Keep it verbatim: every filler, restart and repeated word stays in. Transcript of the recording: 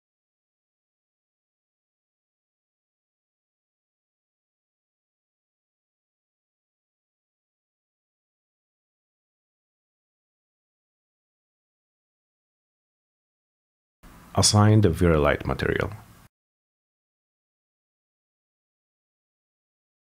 Assign the Virolite material.